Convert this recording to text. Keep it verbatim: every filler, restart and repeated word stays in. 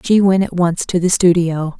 She went at once to the studio.